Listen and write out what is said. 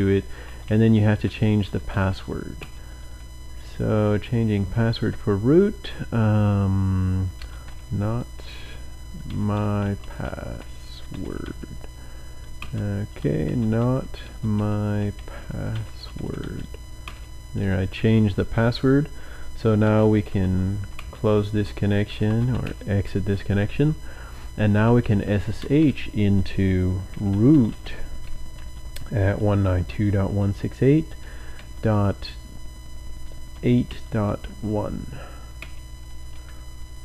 it, and then you have to change the password. So changing password for root, not my password. Okay, not my password. There, I changed the password. So now we can close this connection or exit this connection, and now we can SSH into root at 192.168.8.1.